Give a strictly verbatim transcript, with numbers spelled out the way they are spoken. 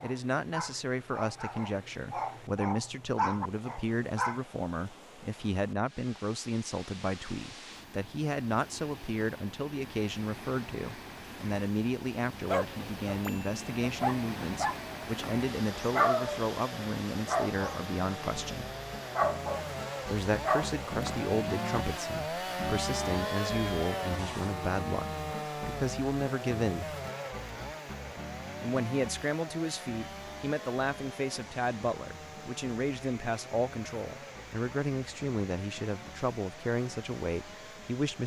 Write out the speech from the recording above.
It is not necessary for us to conjecture whether Mister Tilden would have appeared as the reformer if he had not been grossly insulted by Twee, that he had not so appeared until the occasion referred to, and that immediately afterward he began an investigation and movements which ended in the total overthrow of the ring and its leader are beyond question. There's that cursed crusty old Dick Trumpetson, persisting, as usual, in his run of bad luck, because he will never give in. And when he had scrambled to his feet, he met the laughing face of Tad Butler, which enraged him past all control. And regretting extremely that he should have the trouble of carrying such a weight, he wished